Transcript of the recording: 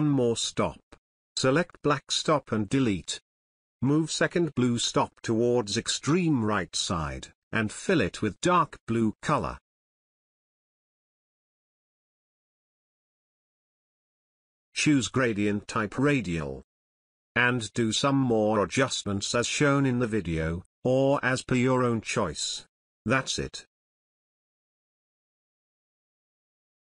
more stop. Select black stop and delete. Move second blue stop towards extreme right side, and fill it with dark blue color. Choose gradient type radial. And do some more adjustments as shown in the video, or as per your own choice. That's it.